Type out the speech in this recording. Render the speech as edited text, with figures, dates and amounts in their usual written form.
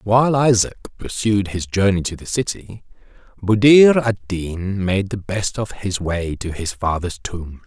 While Isaac pursued his journey to the city, Buddir ad-Deen made the best of his way to his father's tomb.